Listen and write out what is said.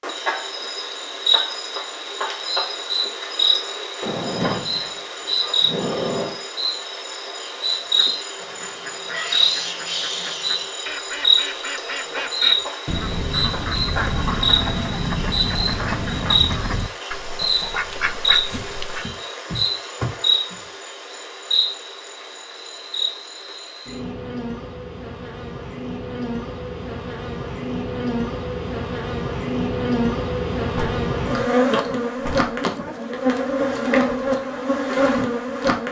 (no speech)